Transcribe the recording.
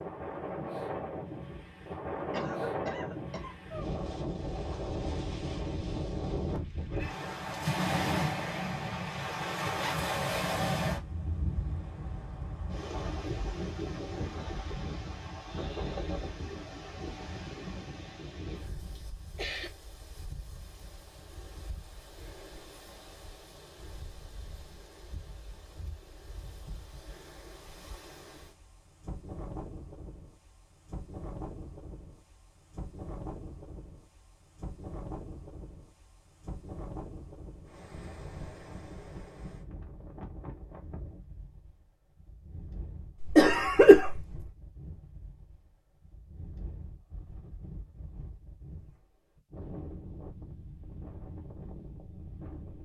(no speech)